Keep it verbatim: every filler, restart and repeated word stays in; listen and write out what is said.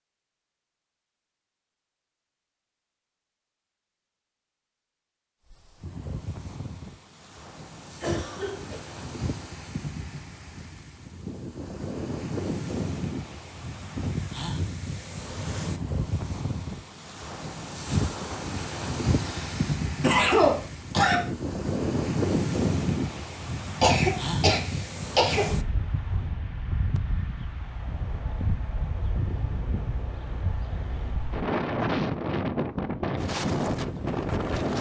(no speech)